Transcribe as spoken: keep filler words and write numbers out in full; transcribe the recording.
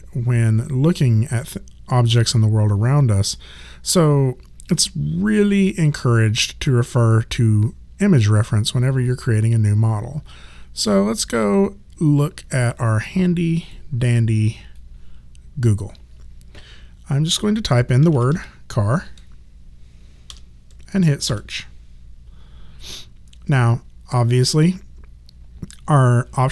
when looking at objects in the world around us. So it's really encouraged to refer to image reference whenever you're creating a new model. So let's go look at our handy dandy Google. I'm just going to type in the word car and hit search. Now, obviously, our option